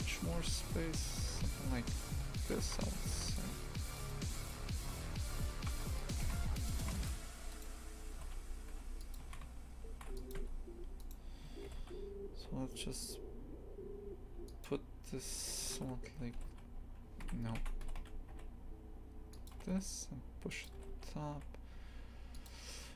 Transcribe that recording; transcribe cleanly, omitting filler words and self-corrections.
much more space, something like this, I would say. So let's just put this somewhat like, no, this, and push it up.